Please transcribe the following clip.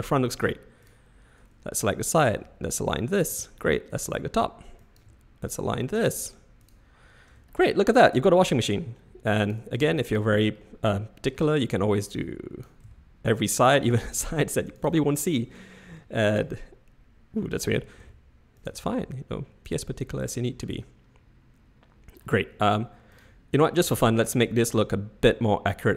The front looks great. Let's select the side. Let's align this. Great. Let's select the top. Let's align this. Great. Look at that. You've got a washing machine. And again, if you're very particular, you can always do every side, even sides that you probably won't see. And ooh, that's weird. That's fine. You know, be as particular as you need to be. Great. You know what? Just for fun, let's make this look a bit more accurate.